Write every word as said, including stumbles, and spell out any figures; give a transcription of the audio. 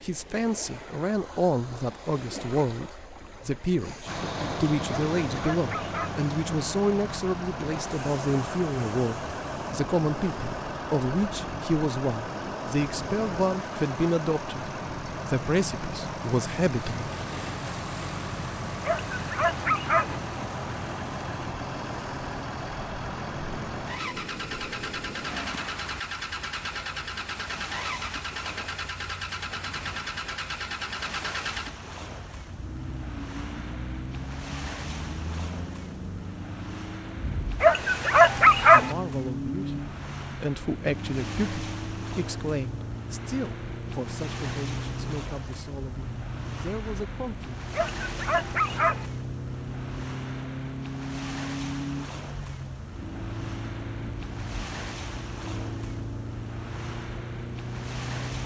His fancy ran on that august world, the peerage, to which the lady belonged, and which was so inexorably placed above the inferior world, the common people, of which he was one. The expelled one had been adopted. The precipice was habitable. Marvel of beauty, and who actually took it, exclaimed, still, for such evolutions make up the soul of man, there was a conflict.